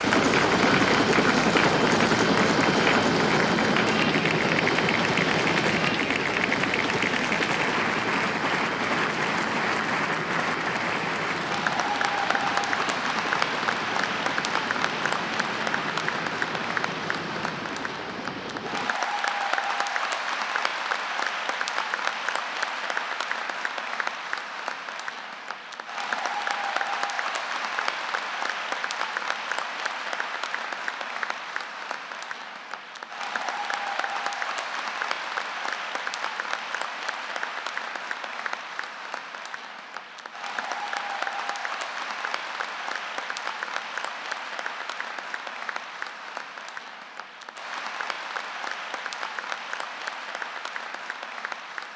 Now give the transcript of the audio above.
(no speech)